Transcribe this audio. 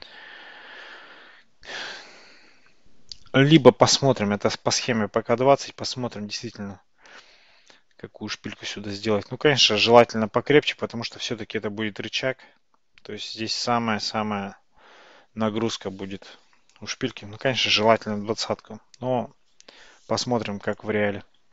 Либо посмотрим, это по схеме ПК-20, посмотрим действительно, какую шпильку сюда сделать. Ну, конечно, желательно покрепче, потому что все-таки это будет рычаг. То есть здесь самая нагрузка будет у шпильки. Ну, конечно, желательно 20-ку, но посмотрим, как в реале.